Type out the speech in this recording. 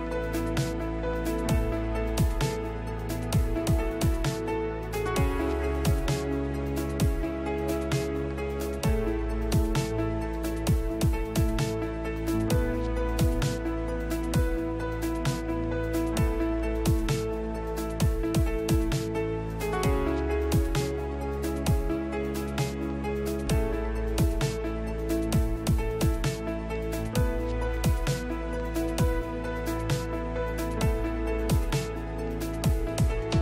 (no speech)